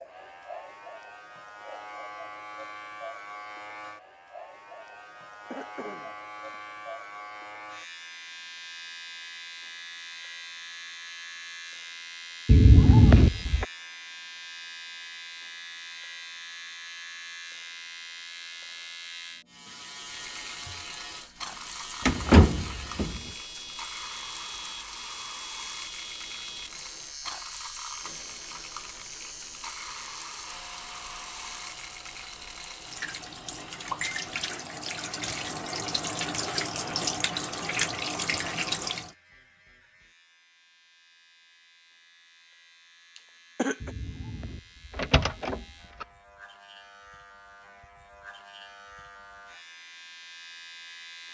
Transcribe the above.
(no speech)